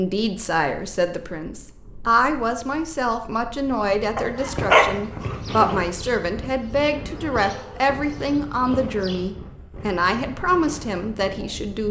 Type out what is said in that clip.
"Indeed, sire," said the prince, "I was myself much annoyed at their destruction, but my servant had begged to direct everything on the journey, and I had promised him that he should do so.